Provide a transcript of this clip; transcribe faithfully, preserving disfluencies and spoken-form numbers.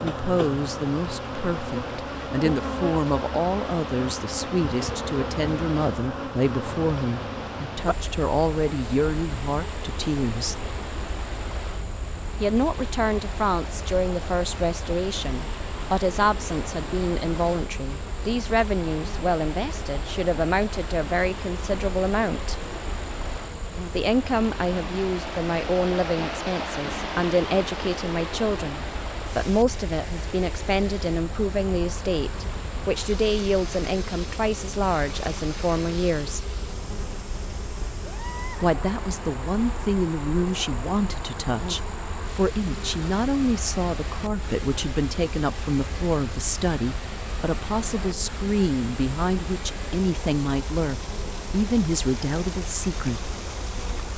compose the most perfect, and in the form of all others the sweetest to a tender mother, lay before her, and touched her already yearning heart to tears. He had not returned to France during the first Restoration, but his absence had been involuntary. These revenues, well invested, should have amounted to a very considerable amount. The income I have used for my own living expenses and in educating my children, but most of it has been expended in improving the estate, which today yields an income twice as large as in former years. Why, that was the one thing in the room she wanted to touch, for in it she not only saw the carpet which had been taken up from the floor of the study, but a possible screen behind which anything might lurk, even his redoubtable secret.